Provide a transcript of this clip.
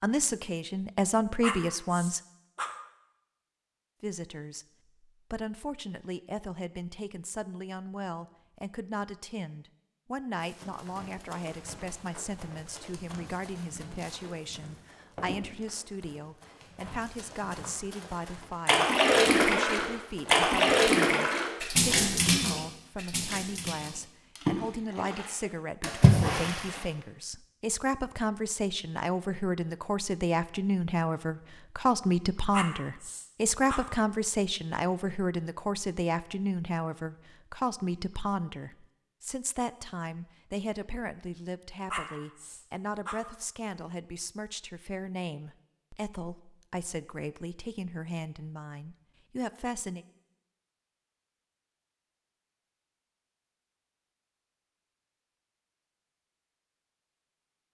On this occasion, as on previous ones, visitors. But unfortunately, Ethel had been taken suddenly unwell and could not attend. One night, not long after I had expressed my sentiments to him regarding his infatuation, I entered his studio and found his goddess seated by the fire, with her shapely feet upon the table, taking tea from a tiny glass and holding a lighted cigarette between her dainty fingers. A scrap of conversation I overheard in the course of the afternoon, however, caused me to ponder. Since that time, they had apparently lived happily, and not a breath of scandal had besmirched her fair name. "Ethel," I said gravely, taking her hand in mine, "you have fascinated